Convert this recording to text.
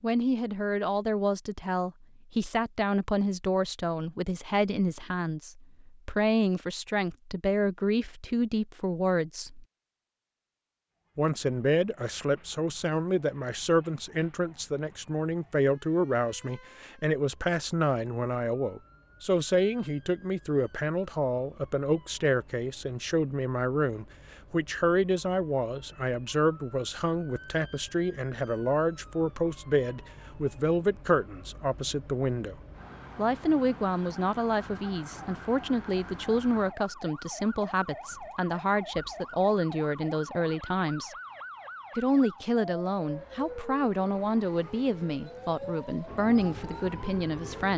When he had heard all there was to tell, he sat down upon his doorstone with his head in his hands, praying for strength to bear a grief too deep for words. Once in bed, I slept so soundly that my servant's entrance the next morning failed to arouse me, and it was past 9 when I awoke. So saying, he took me through a paneled hall, up an oak staircase, and showed me my room, which, hurried as I was, I observed was hung with tapestry and had a large 4-post bed with velvet curtains opposite the window. Life in a wigwam was not a life of ease, and fortunately the children were accustomed to simple habits and the hardships that all endured in those early times. I could only kill it alone. How proud Onawandah would be of me, thought Reuben, burning for the good opinion of his friend.